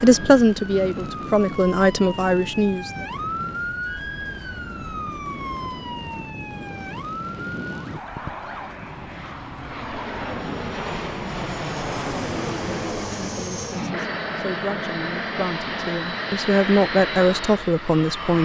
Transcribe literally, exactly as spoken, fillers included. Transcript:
It is pleasant to be able to chronicle an item of Irish news. So grudgingly granted to those who have not read Aristotle upon this point.